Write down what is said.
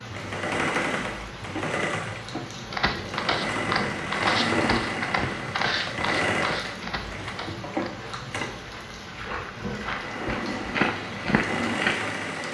(no speech)